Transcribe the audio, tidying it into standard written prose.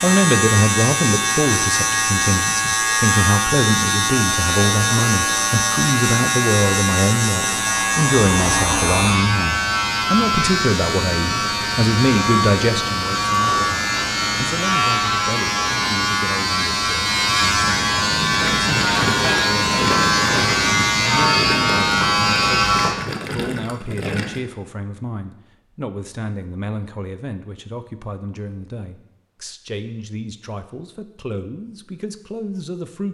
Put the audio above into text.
I remembered that I had rather looked forward to such a contingency, thinking how pleasant it would be to have all that money, and cruise about the world on my own yacht, enjoying myself as I knew how. I'm not particular about what I eat, as with me, good digestion works in appetite, and so long as I get a belly, I need to get over it. All now appeared in a cheerful frame of mind, notwithstanding the melancholy event which had occupied them during the day. Exchange these trifles for clothes, because clothes are the fruit